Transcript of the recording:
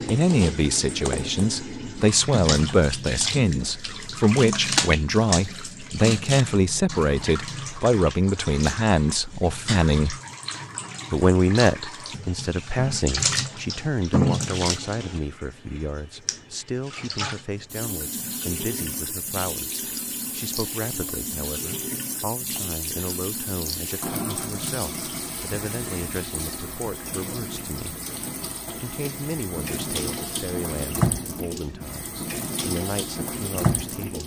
In any of these situations, they swell and burst their skins, from which, when dry, they are carefully separated by rubbing between the hands or fanning. But when we met, instead of passing, she turned and walked alongside of me for a few yards, still keeping her face downwards and busy with her flowers. She spoke rapidly, however, all the time in a low tone as if talking to herself, but evidently addressing the purport of her words to me. It contained many wondrous tales of fairyland, olden times, and the knights of King Arthur's table